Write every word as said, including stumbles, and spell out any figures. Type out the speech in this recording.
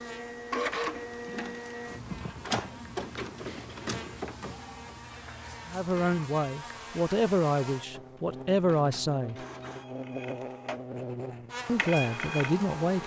Have her own way, whatever I wish, whatever I say. I'm glad that they did not wake